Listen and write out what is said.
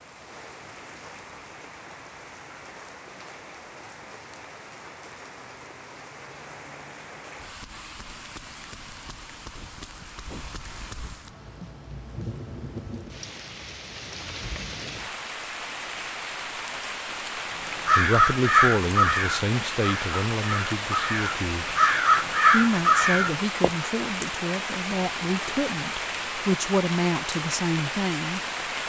And rapidly falling into the same state of unlamented disrepute. You might say that he couldn't afford the trip, or that we couldn't, which would amount to the same thing.